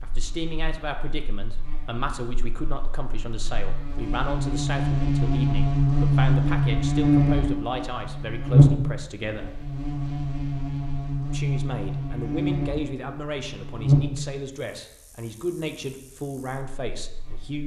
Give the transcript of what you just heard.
After steaming out of our predicament, a matter which we could not accomplish under sail, we ran on to the southward until evening, but found the pack-edge still composed of light ice very closely pressed together. Tune is made, and the women gaze with admiration upon his neat sailor's dress, and his good-natured, full round face, and huge